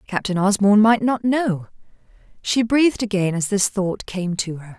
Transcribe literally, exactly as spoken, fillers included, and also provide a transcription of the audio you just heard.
Captain Osborne might not know. She breathed again as this thought came to her.